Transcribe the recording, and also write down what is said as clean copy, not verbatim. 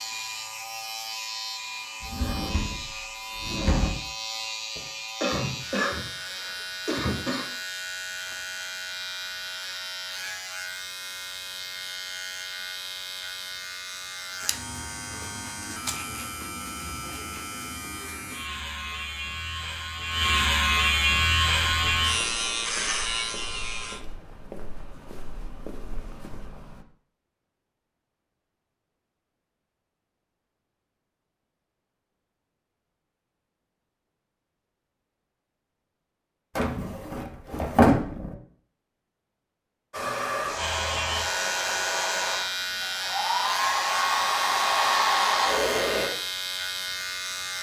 (no speech)